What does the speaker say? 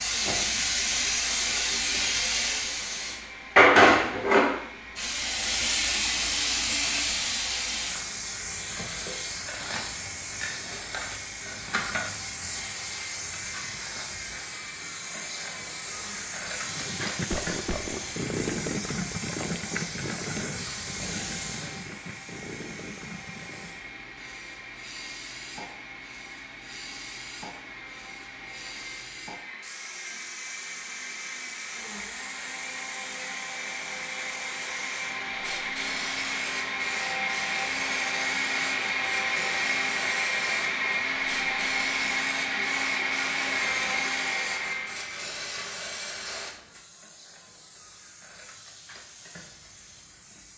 (no speech)